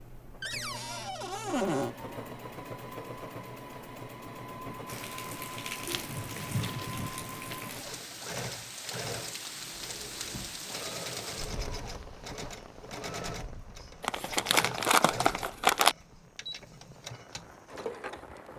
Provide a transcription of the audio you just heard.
(no speech)